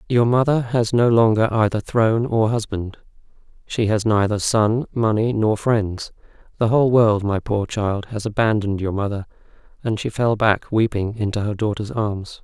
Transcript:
Your mother has no longer either throne or husband. She has neither son, money, nor friends. The whole world, my poor child, has abandoned your mother." And she fell back weeping into her daughter's arms.